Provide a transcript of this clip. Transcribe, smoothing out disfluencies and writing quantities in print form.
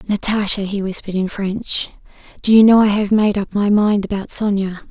"Natasha," he whispered in French, "do you know I have made up my mind about Sonia?